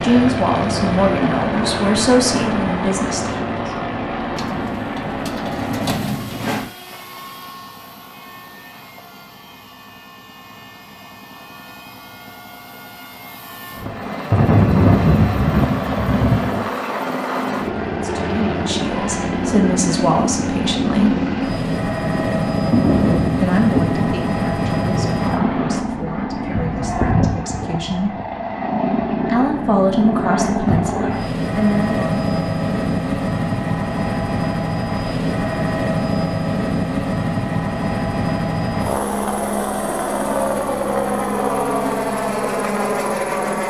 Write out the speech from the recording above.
James Wallace and Morgan Brothers were associated in business dealings. Said Mrs. Wallace impatiently. "Then I'm going to leave Charles across the floor to carry this lad to execution." Alan followed him across the peninsula, and then